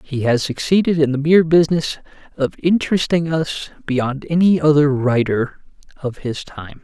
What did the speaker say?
He has succeeded in the mere business of interesting us beyond any other writer of his time.